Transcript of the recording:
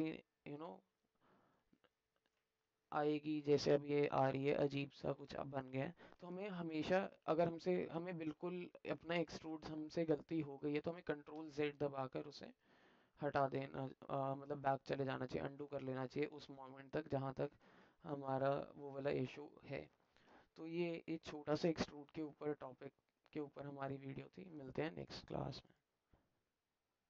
आएगी, जैसे अब ये आ रही है अजीब सा कुछ अब बन गया है, तो हमें हमेशा अगर हमें बिल्कुल अपना एक्सट्रूड हमसे गलती हो गई है तो हमें Ctrl Z दबाकर उसे हटा देना, मतलब बैक चले जाना चाहिए, अंडू कर लेना चाहिए उस मोमेंट तक जहाँ तक हमारा वो वाला इशू है। तो ये एक छोटा सा एक्सट्रूड के ऊपर टॉपिक के ऊपर हमारी वीडियो थी। मिलते हैं नेक्स्ट क्लास में।